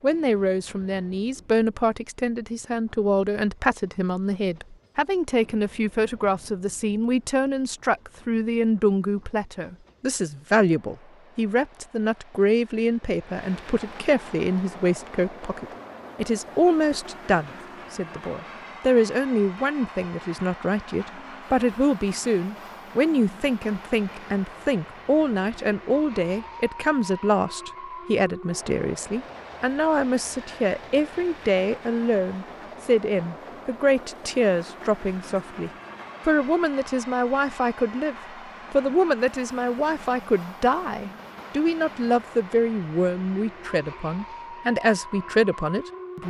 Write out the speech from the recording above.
When they rose from their knees, Bonaparte extended his hand to Waldo and patted him on the head. Having taken a few photographs of the scene, we turned and struck through the Ndungu Plateau. "This is valuable." He wrapped the nut gravely in paper and put it carefully in his waistcoat pocket. "It is almost done," said the boy. "There is only one thing that is not right yet, but it will be soon. When you think and think and think all night and all day, it comes at last," he added mysteriously. "And now I must sit here every day alone," said Em, the great tears dropping softly. "For a woman that is my wife I could live. For the woman that is my wife I could die. Do we not love the very worm we tread upon? And as we tread upon it,